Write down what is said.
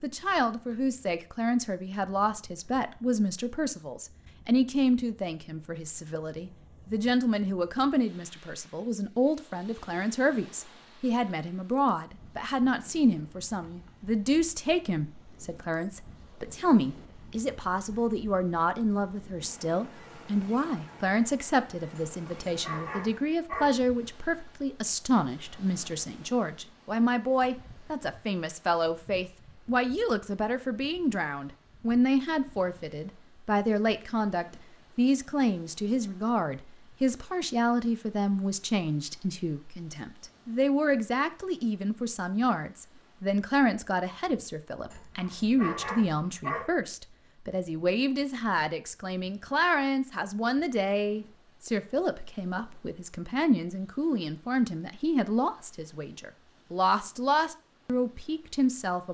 The child for whose sake Clarence Hervey had lost his bet was Mr. Percival's, and he came to thank him for his civility. The gentleman who accompanied Mr. Percival was an old friend of Clarence Hervey's. He had met him abroad, but had not seen him for some years. "The deuce take him," said Clarence. "But tell me, is it possible that you are not in love with her still, and why?" Clarence accepted of this invitation with a degree of pleasure which perfectly astonished Mr. St. George. "Why, my boy, that's a famous fellow, faith. Why, you look the better for being drowned." When they had forfeited, by their late conduct, these claims to his regard, his partiality for them was changed into contempt. They were exactly even for some yards. Then Clarence got ahead of Sir Philip, and he reached the elm tree first. But as he waved his hat, exclaiming, "Clarence has won the day," Sir Philip came up with his companions and coolly informed him that he had lost his wager. Lost! Hero piqued himself